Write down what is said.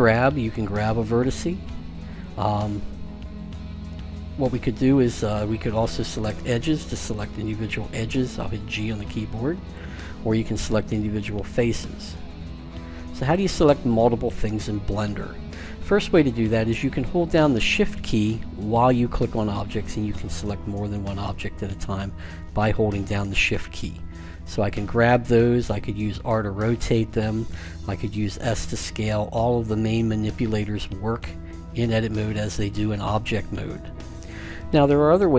grab, you can grab a vertice. What we could do is we could also select edges to select individual edges. I'll hit G on the keyboard, or you can select individual faces. So how do you select multiple things in Blender? First way to do that is you can hold down the Shift key while you click on objects, and you can select more than one object at a time by holding down the Shift key. So I can grab those, I could use R to rotate them, I could use S to scale. All of the main manipulators work in edit mode as they do in object mode. Now there are other ways